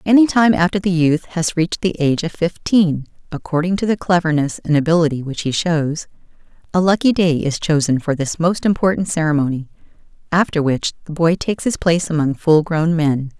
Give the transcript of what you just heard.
any time after the youth has reached the age of 15, according to the cleverness and ability which he shows, a lucky day is chosen for this most important ceremony, after which the boy takes his place among full-grown men,